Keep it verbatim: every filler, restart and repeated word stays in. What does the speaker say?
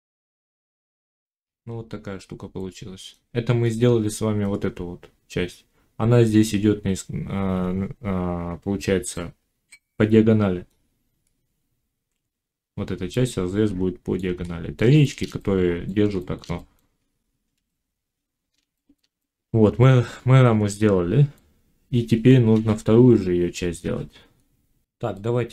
Ну, вот такая штука получилась. Это мы сделали с вами вот эту вот часть. Она здесь идет, получается, по диагонали. Вот эта часть, разрез будет по диагонали. Это речки, которые держат окно. Вот, мы, мы раму сделали. И теперь нужно вторую же ее часть сделать. Так, давайте